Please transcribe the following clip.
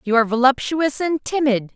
You are voluptuous and timid.